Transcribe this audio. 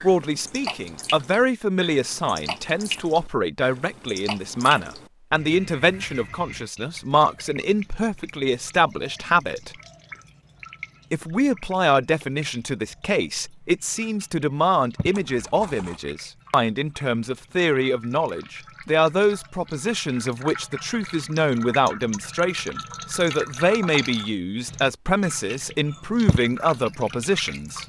Broadly speaking, a very familiar sign tends to operate directly in this manner, and the intervention of consciousness marks an imperfectly established habit. If we apply our definition to this case, it seems to demand images of images. In terms of theory of knowledge, they are those propositions of which the truth is known without demonstration, so that they may be used as premises in proving other propositions.